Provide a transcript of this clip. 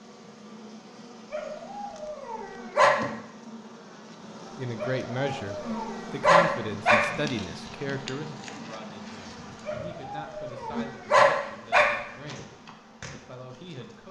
In a great measure, the confidence and steadiness characteristic of Rodney King, and he could not put aside the perception that the fellow he had